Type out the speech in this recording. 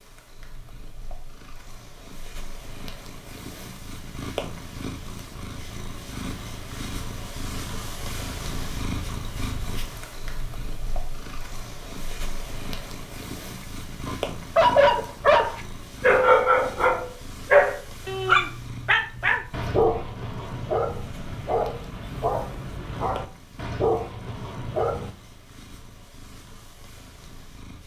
(no speech)